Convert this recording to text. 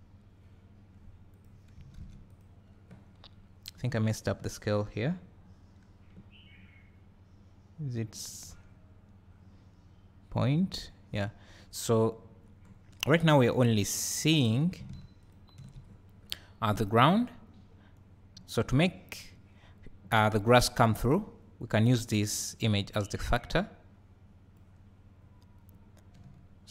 I think I messed up the scale here. It's point, yeah. So right now we're only seeing the ground. So to make the grass come through, we can use this image as the factor.